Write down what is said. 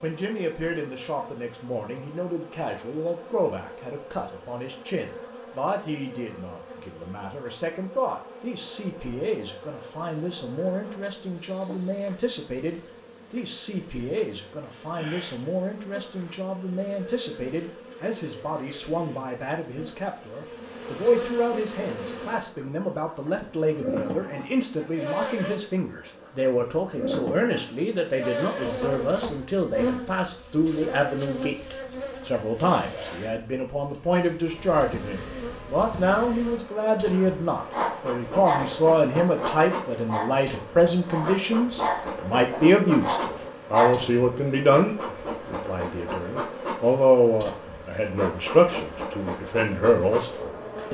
When Jimmy appeared in the shop the next morning, he noted casually that Grobak had a cut upon his chin. But he did not give the matter a second thought. These CPAs are going to find this a more interesting job than they anticipated. As his body swung by that of his captor, the boy threw out his hands, clasping them about the left leg of the other, and instantly locking his fingers. They were talking so earnestly that they did not observe us until they had passed through the avenue gate. Several times he had been upon the point of discharging him, but now he was glad that he had not, for he thought he saw in him a type that in the light of present conditions might be of use to him. "I will see what can be done," replied the attorney, "although I had no instructions to defend her also."